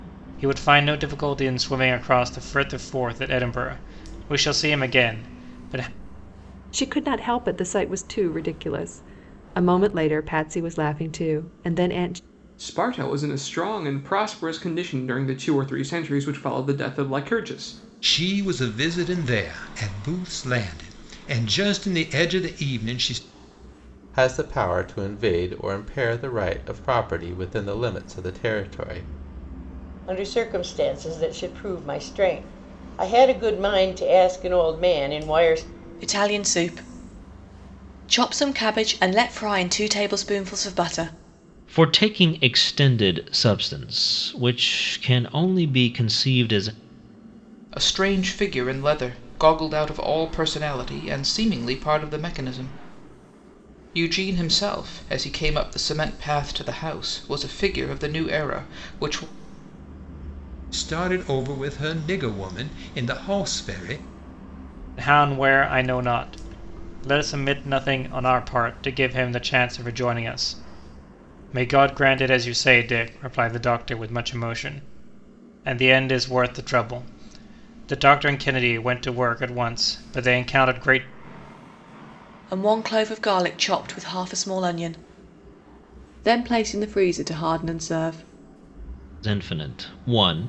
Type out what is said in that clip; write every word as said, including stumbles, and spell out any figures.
He would find no difficulty in swimming across the Firth of Forth at Edinburgh. We shall see him again, but..." She could not help it, the sight was too ridiculous. A moment later Patsy was laughing too, and then Aunt... "Sparta was in a strong and prosperous condition during the two or three centuries which followed the death of Lycurgus. She was a-visiting there at Booth's Landing, and just in the edge of the evening she... has the power to invade or impair the right of property within the limits of the territory. Under circumstances that should prove my strength. I had a good mind to ask an old man in Wires... Italian soup. Chop some cabbage and let fry in two tablespoonfuls of butter. For taking extended substance, which can only be conceived as a strange figure in leather, goggled out of all personality and seemingly part of the mechanism. Eugene himself, as he came up the cement path to the house, was a figure of the new era, which started over with her nigger woman in the horse ferry. How and where I know not. Let us omit nothing on our part to give him the chance of rejoining us. May God grant it as you say, Dick, replied the doctor with much emotion. And the end is worth the trouble. The doctor and Kennedy went to work at once, but they encountered great... and one clove of garlic chopped with half a small onion. Then place in the freezer to harden and serve. Infinite. One,